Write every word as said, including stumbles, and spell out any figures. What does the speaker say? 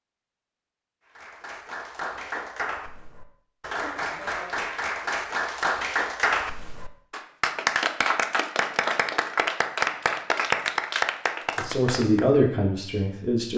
The source of the other kind of strength is